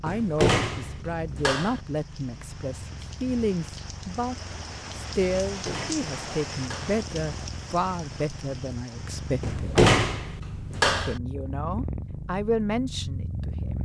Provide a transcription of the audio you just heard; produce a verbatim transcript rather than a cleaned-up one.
I know his pride will not let him express his feelings, but still he has taken it better, far better than I expected. And you know, I will mention it to him.